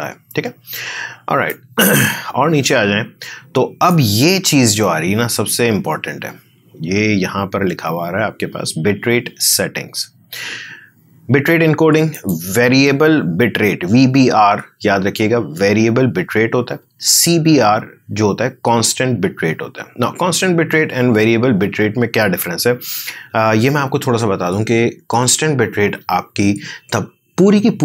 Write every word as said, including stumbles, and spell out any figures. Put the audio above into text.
है, ठीक है। ऑलराइट, और नीचे आ जाएं तो अब ये चीज़ जो आ रही है ना सबसे इम्पॉर्टेंट है, ये यहाँ पर लिखा हुआ आ रहा है आपके पास bitrate settings. Bitrate encoding, variable bitrate we B are, याद रखिएगा वेरिएबल बिटरेट होता है, सी बी आर जो होता है कांस्टेंट बिटरेट होता है ना। Constant bitrate and variable bitrate में क्या डिफरेंस है, आ, ये मैं आपको थोड़ा सा बता दूं कि कांस्टेंट बिटरेट आपकी तब पूरी की